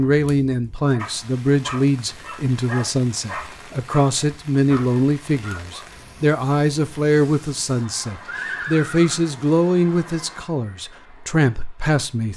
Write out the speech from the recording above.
Railing and planks, the bridge leads into the sunset. Across it, many lonely figures, their eyes aflare with the sunset, their faces glowing with its colors, tramp past me